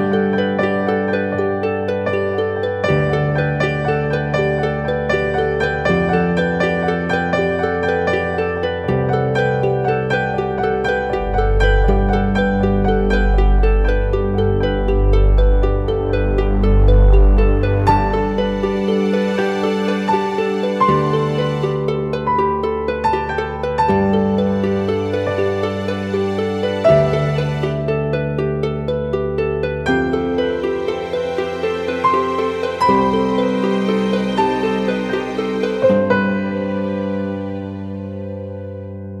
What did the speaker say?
(no speech)